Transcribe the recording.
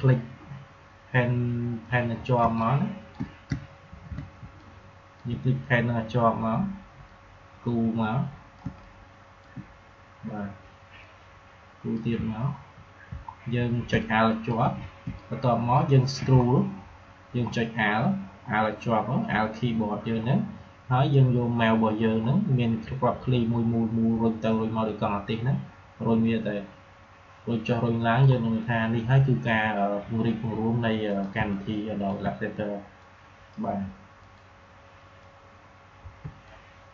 click pen cho mà như click pen cho mà cù máu và cù tiền máu dân chạy áo cho và tóm máu dân screw dân chạy áo cho áo keyboard dân nữa nói dân vô mèo bò giờ nữa mình properly mùi rồi tao rồi mau được còn tiền đó rồi bây giờ rồi cho rồi láng dân người ta đi hái cứ ca ở room này cành thì đầu là bài